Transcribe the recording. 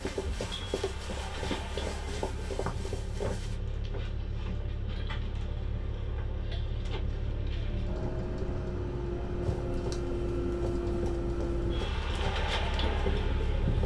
(no speech)